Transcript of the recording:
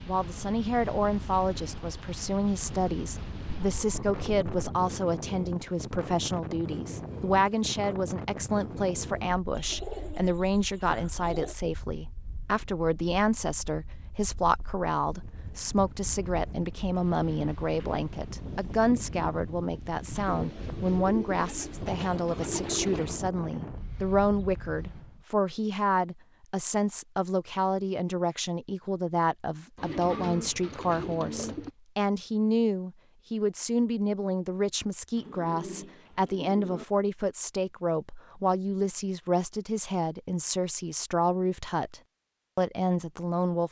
While the sunny-haired ornithologist was pursuing his studies, the Cisco Kid was also attending to his professional duties. The wagon shed was an excellent place for ambush, and the ranger got inside it safely. Afterward, the ancestor, his flock corralled, smoked a cigarette and became a mummy in a gray blanket. A gun scabbard will make that sound when one grasps the handle of a 6-shooter suddenly. The roan whickered, for he had a sense of locality and direction equal to that of a Beltline streetcar horse, and he knew he would soon be nibbling the rich mesquite grass at the end of a 40-foot stake rope while Ulysses rested his head in Circe's straw-roofed hut. It ends at the Lone Wolf